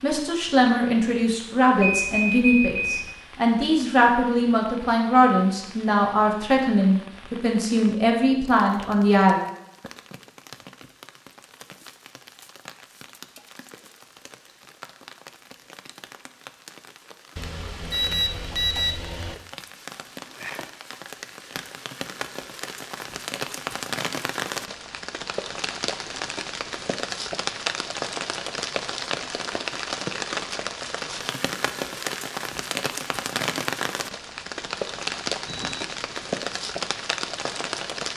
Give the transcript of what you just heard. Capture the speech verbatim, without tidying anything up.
Mister Schlemmer introduced rabbits and guinea pigs, and these rapidly multiplying rodents now are threatening to consume every plant on the island.